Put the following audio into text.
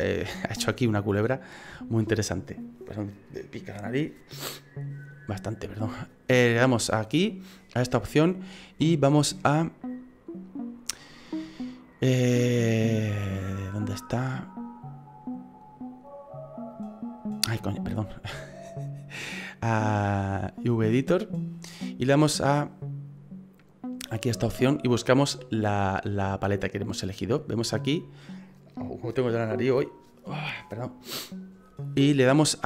ha hecho aquí una culebra muy interesante. Pues pica la nariz. Bastante, perdón. Le damos aquí, a esta opción, y vamos a... ¿dónde está? Ay, coño, perdón. A UV Editor. Y le damos a... aquí a esta opción y buscamos la paleta que hemos elegido. Vemos aquí... como tengo ya la nariz hoy. Perdón. Y le damos